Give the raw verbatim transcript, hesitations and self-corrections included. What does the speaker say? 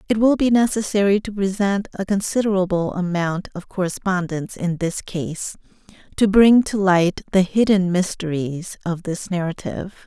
It will be necessary to present a considerable amount of correspondence in this case to bring to light the hidden mysteries of this narrative.